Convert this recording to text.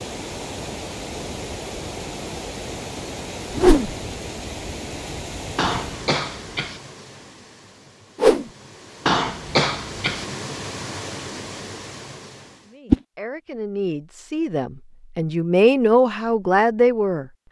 Eric and Enid see them, and you may know how glad they were.